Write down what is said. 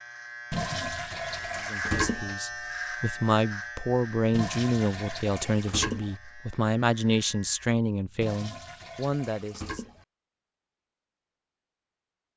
Recipes, with my poor brain dreaming of what the alternative should be, with my imagination straining and failing. One, that is to say.